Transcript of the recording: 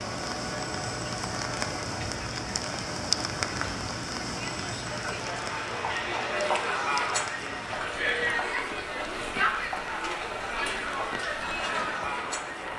(no speech)